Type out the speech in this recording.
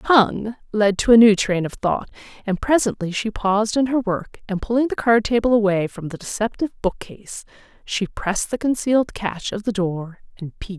Hung led to a new train of thought, and presently she paused in her work, and pulling the card table away from the deceptive bookcase, she pressed the concealed catch of the door and peeked